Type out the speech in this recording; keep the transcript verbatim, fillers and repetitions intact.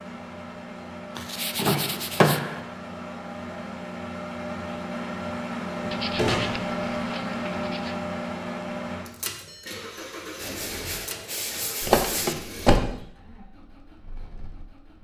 (no speech)